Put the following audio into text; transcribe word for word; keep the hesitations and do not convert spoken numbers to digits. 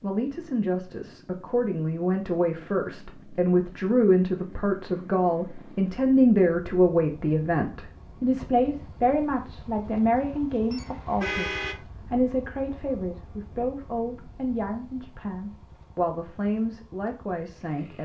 Mellitus and Justus accordingly went away first, and withdrew into the parts of Gaul, intending there to await the event. It is played very much like the American game of Altus, and is a great favorite with both old and young in Japan. While the flames likewise sank